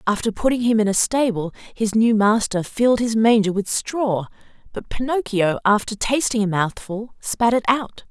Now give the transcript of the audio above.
After putting him in a stable, his new master filled his manger with straw, but Pinocchio, after tasting a mouthful, spat it out.